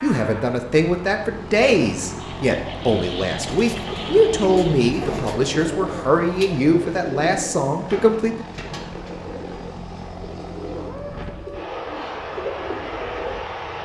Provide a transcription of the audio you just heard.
You haven't done a thing with that for days. Yet, only last week, you told me the publishers were hurrying you for that last song to complete.